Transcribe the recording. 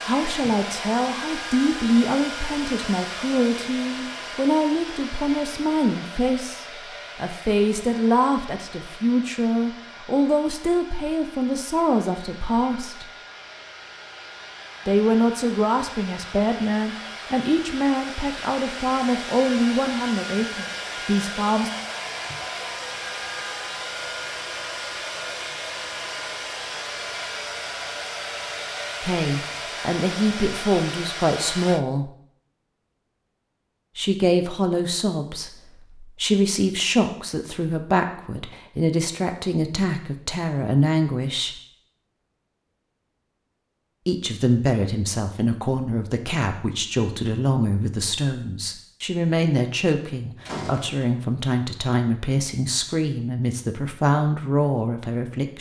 How shall I tell how deeply I repented my cruelty when I looked upon her smiling face, a face that laughed at the future, although still pale from the sorrows of the past. They were not so grasping as bad men, and each man pegged out a farm of only 100 acres. These farms and the heap it formed was quite small. She gave hollow sobs. She received shocks that threw her backward in a distracting attack of terror and anguish. Each of them buried himself in a corner of the cab which jolted along over the stones. She remained there choking, uttering from time to time a piercing scream amidst the profound roar of her affliction.